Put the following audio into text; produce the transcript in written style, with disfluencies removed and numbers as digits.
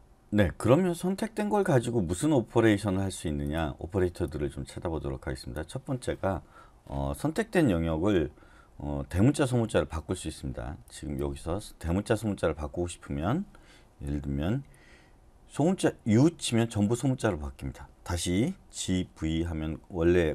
네, 그러면 선택된 걸 가지고 무슨 오퍼레이션을 할 수 있느냐, 오퍼레이터들을 좀 찾아보도록 하겠습니다. 첫 번째가 선택된 영역을 대문자 소문자를 바꿀 수 있습니다. 지금 여기서 대문자 소문자를 바꾸고 싶으면, 예를 들면 소문자 U 치면 전부 소문자로 바뀝니다. 다시 GV 하면 원래